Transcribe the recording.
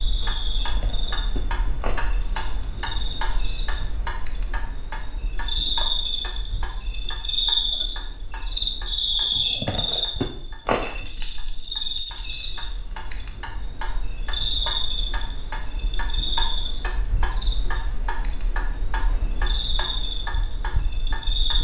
(no speech)